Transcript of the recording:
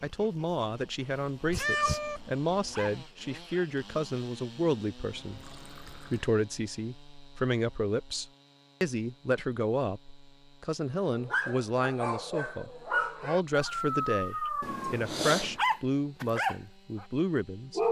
I told Ma that she had on bracelets, and Ma said she feared your cousin was a worldly person, retorted Cece, firming up her lips. Izzy let her go up. Cousin Helen was lying on the sofa, all dressed for the day, in a fresh blue muslin with blue ribbons